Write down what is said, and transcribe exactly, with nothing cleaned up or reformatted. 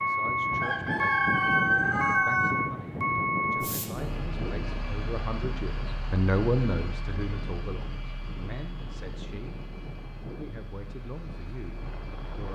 Besides church money, banks of money, which has been lying in its place for over a hundred years, and no one knows to whom it all belongs. Men, said she, we have waited long for you.